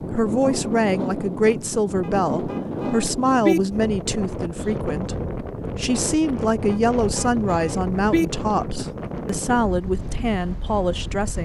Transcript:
Her voice rang like a great silver bell. Her smile was many-toothed and frequent. She seemed like a yellow sunrise on mountain tops, a salad with tan, polished dressing.